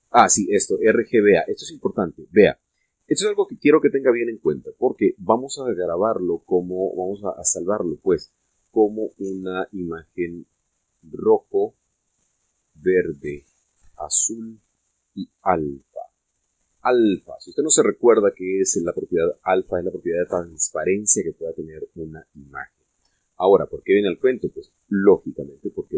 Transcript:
Ah, sí, esto, RGBA. Esto es importante. Vea, esto es algo que quiero que tenga bien en cuenta, porque vamos a grabarlo vamos a salvarlo, pues, como una imagen rojo, verde, azul y alfa. Alfa. Si usted no se recuerda qué es la propiedad alfa, es la propiedad de transparencia que pueda tener una imagen. Ahora, ¿por qué viene al cuento? Pues, lógicamente, porque